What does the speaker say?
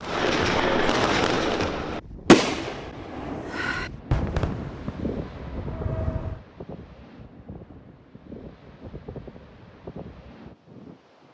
(no speech)